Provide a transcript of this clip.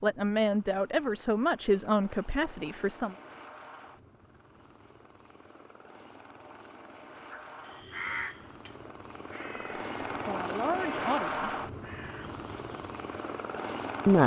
Let a man doubt ever so much his own capacity for some... For a large audience... No.